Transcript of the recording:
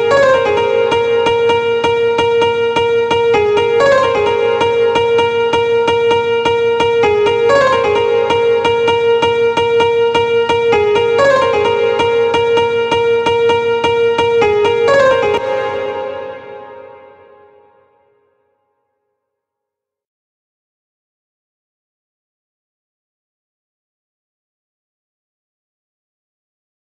(no speech)